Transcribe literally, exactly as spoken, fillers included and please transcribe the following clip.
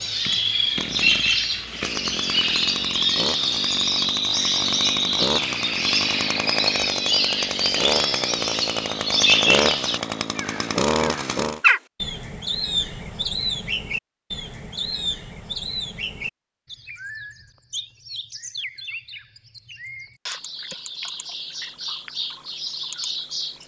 (no speech)